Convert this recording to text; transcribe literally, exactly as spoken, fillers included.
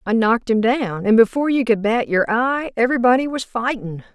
I knocked him down, and before you could bat your eye, everybody was fighting.